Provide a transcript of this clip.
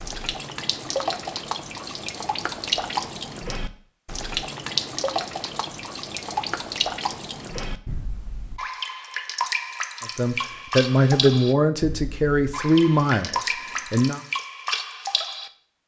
Them that might have been warranted to carry 3 miles and not